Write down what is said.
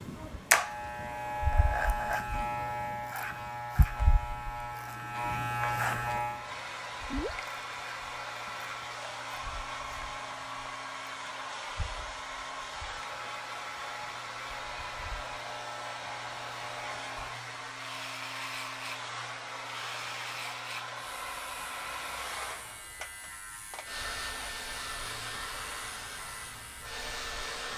(no speech)